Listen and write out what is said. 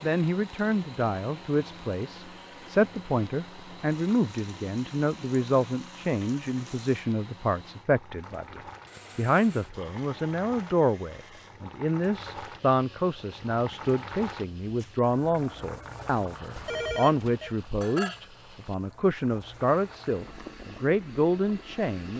Then he returned the dial to its place, set the pointer, and removed it again to note the resultant change in the position of the parts affected by the effect. Behind the throne was a narrow doorway, and in this Don Cosus now stood facing me with drawn longsword, salver, on which reposed, upon a cushion of scarlet silk, a great golden chain